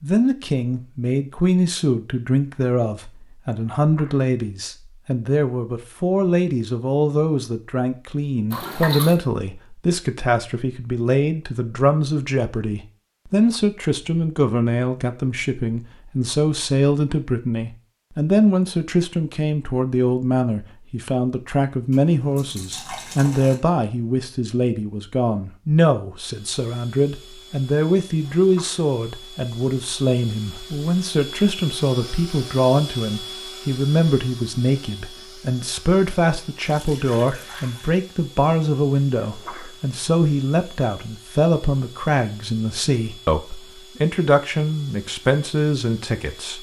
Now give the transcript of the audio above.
Then the king made Queen Iseult to drink thereof, and 100 ladies. And there were but 4 ladies of all those that drank clean. Fundamentally, this catastrophe could be laid to the drums of jeopardy. Then Sir Tristram and Gouvernail got them shipping, and so sailed into Brittany. And then when Sir Tristram came toward the old manor, he found the track of many horses, and thereby he wist his lady was gone. No, said Sir Andred, and therewith he drew his sword, and would have slain him. When Sir Tristram saw the people draw unto him, he remembered he was naked, and spurred fast the chapel door, and brake the bars of a window, and so he leapt out and fell upon the crags in the sea. Introduction, expenses, and tickets.